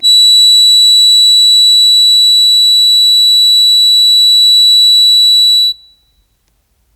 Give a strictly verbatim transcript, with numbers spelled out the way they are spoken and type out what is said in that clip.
(no speech)